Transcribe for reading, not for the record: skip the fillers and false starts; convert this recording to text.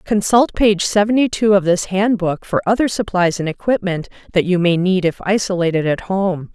Consult page 72 of this handbook for other supplies and equipment that you may need if isolated at home.